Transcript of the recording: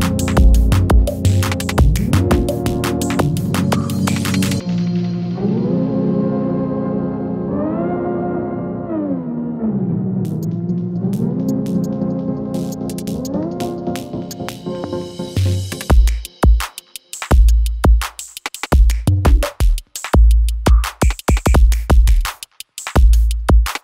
(no speech)